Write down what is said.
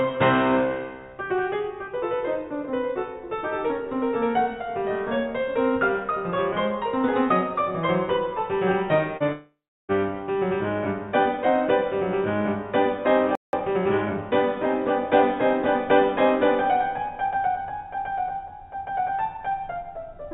(no speech)